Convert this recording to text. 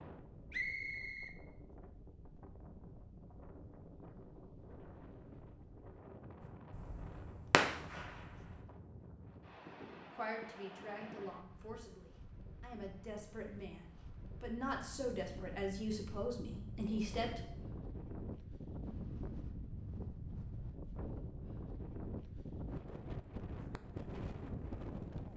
Required to be dragged along forcibly. I am a desperate man, but not so desperate as you suppose me. And he stepped.